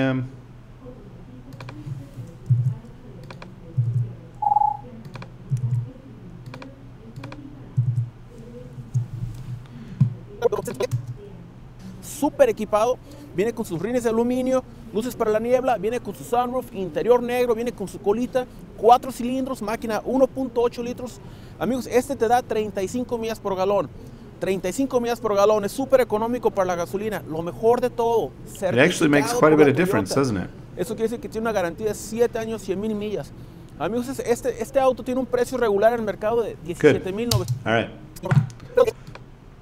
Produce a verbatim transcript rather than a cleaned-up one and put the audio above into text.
Um, súper equipado, viene con sus rines de aluminio, luces para la niebla, viene con su sunroof, interior negro, viene con su colita, cuatro cilindros, máquina uno punto ocho litros. Amigos, este te da treinta y cinco millas por galón. treinta y cinco millas por galón, es súper económico para la gasolina. Lo mejor de todo, it actually makes quite a bit of difference, doesn't it? Eso quiere decir que tiene una garantía de siete años, cien mil millas. Amigos, este, este auto tiene un precio regular en el mercado de diecisiete mil novecientos. All right.